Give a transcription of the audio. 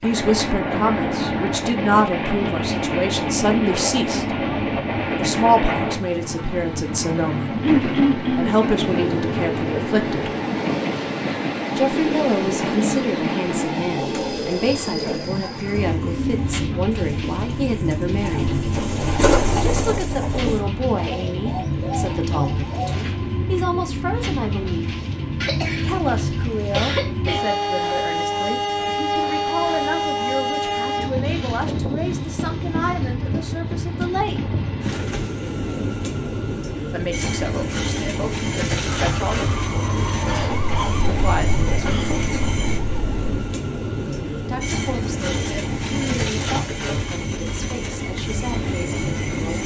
These whispered comments, which did not improve our situation, suddenly ceased, for the smallpox made its appearance in Sonoma, and helpers were needed to care for the afflicted. Geoffrey Miller was considered a handsome man, and Bayside people had periodical fits of wondering why he had never married. "Just look at the poor little boy, Amy," said the taller of the two. "He's almost frozen, I believe." "Tell us, Coo ee oh," said Glinda earnestly, "if you can recall enough of your witchcraft to enable us to raise the sunken island to the surface of the lake." "That makes you several trips there, both because you can fetch all of them," replied the Wizard. Dr. Forbes noticed a peculiarly thoughtful look on Edith's face as she sat gazing into the world